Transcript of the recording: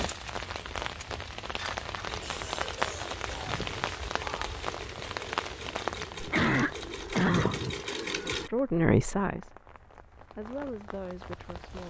extraordinary size, as well as those which were small.